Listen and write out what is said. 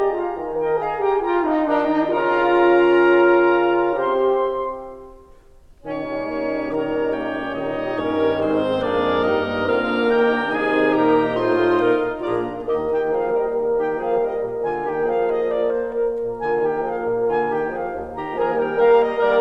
(no speech)